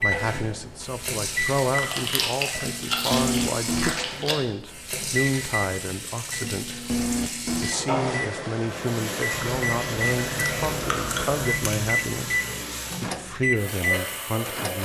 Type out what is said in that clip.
My happiness itself will I throw out into all places far and wide, twixt orient, noontide, and occident. To see if many human fish will not learn to tug at my happiness, keep freer than in front of me.